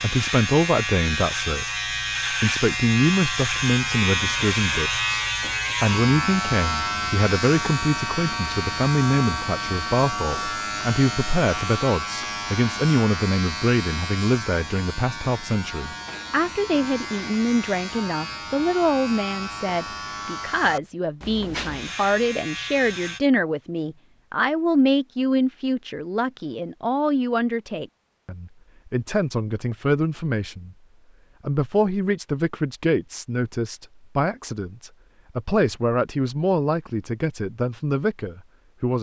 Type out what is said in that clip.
and he spent all that day in that slate, inspecting numerous documents and registers and lists, and when evening came, he had a very complete acquaintance with the family nomenclature of Barthorpe, and he was prepared to bet odds against anyone of the name of Braden having lived there during the past half-century. After they had eaten and drank enough, the little old man said, "Because you have been kind-hearted and shared your dinner with me, I will make you in future lucky in all you undertake." Intent on getting further information, and before he reached the vicarage gates noticed, by accident, a place whereat he was more likely to get it than from the vicar, who was